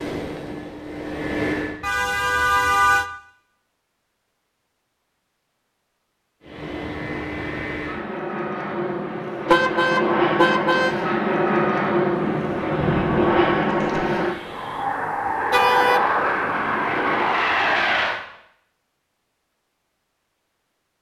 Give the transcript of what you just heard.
(no speech)